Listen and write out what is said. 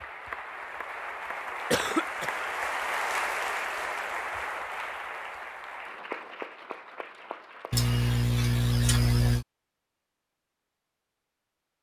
(no speech)